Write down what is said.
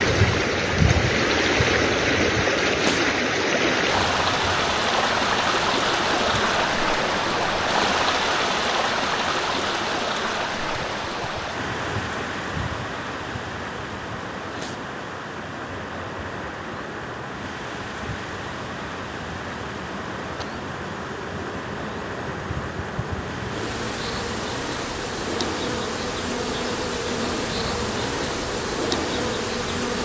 (no speech)